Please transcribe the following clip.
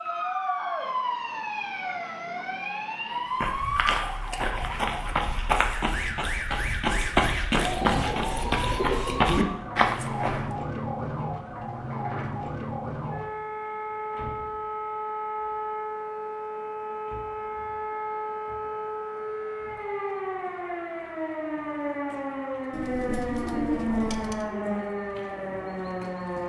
(no speech)